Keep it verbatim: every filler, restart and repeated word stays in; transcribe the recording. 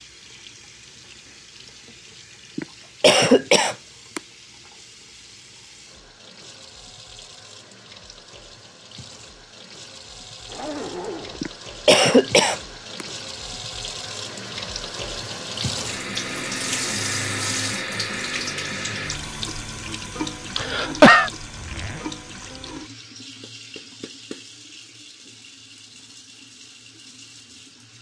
(no speech)